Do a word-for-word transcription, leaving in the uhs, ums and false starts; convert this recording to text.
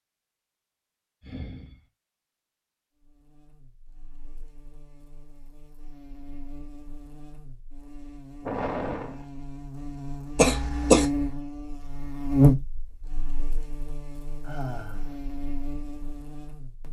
(no speech)